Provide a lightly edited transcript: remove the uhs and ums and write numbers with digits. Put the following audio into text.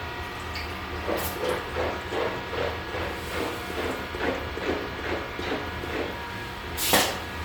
(no speech)